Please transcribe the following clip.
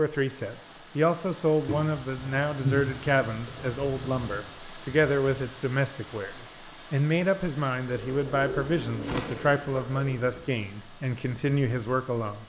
for 3 cents. He also sold one of the now deserted cabins as old lumber, together with its domestic wares, and made up his mind that he would buy provisions with the trifle of money thus gained, and continue his work alone.